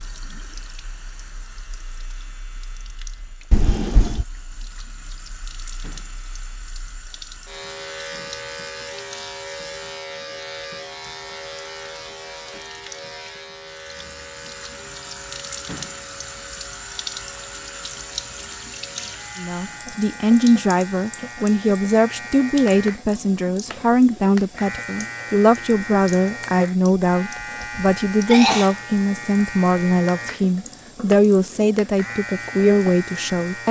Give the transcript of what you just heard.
laughed the engine driver when he observed two belated passengers hurrying down the platform. "You loved your brother, I've no doubt. But you didn't love him a cent more than I loved him, though you'll say that I took a queer way to show it."